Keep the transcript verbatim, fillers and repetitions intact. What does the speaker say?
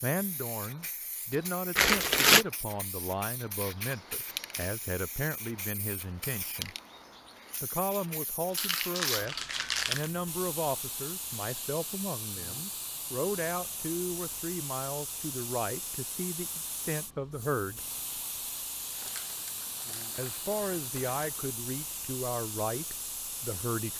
Van Dorn did not attempt to get upon the line above Memphis, as had apparently been his intention. The column was halted for a rest, and a number of officers, myself among them, rode out two or three miles to the right to see the extent of the herd. As far as the eye could reach to our right, the herd extended.